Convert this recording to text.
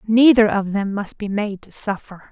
Neither of them must be made to suffer.